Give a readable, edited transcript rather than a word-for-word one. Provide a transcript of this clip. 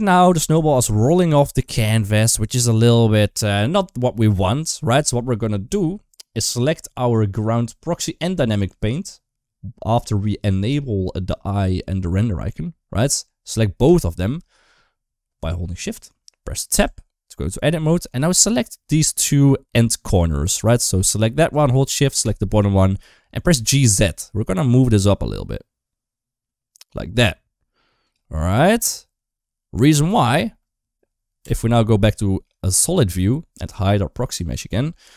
now the snowball is rolling off the canvas, which is a little bit not what we want, right? So what we're gonna do is select our ground proxy and dynamic paint after we enable the eye and the render icon, right? Select both of them by holding shift, press tab to go to edit mode, and now select these two end corners, right? So select that one, hold shift, select the bottom one, and press GZ. We're gonna move this up a little bit, like that. All right. Reason why, if we now go back to a solid view and hide our proxy mesh again,